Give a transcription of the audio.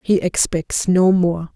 He expects no more.